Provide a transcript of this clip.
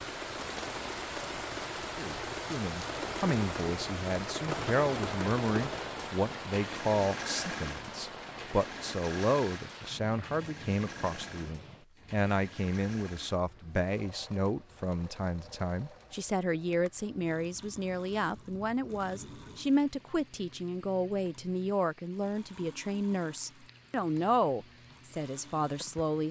Human humming voice he had. Soon Carol was murmuring what they call sibilants, but so low that the sound hardly came across the room. And I came in with a soft bass note from time to time. She said her year at St. Mary's was nearly up, and when it was, she meant to quit teaching and go away to New York and learn to be a trained nurse. "I don't know," said his father slowly.